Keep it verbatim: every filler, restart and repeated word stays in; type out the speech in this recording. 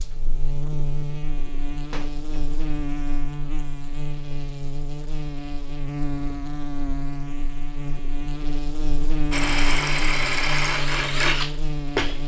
(no speech)